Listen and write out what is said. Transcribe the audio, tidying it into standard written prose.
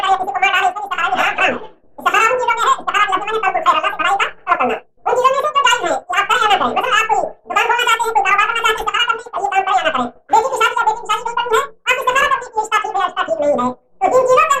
(no speech)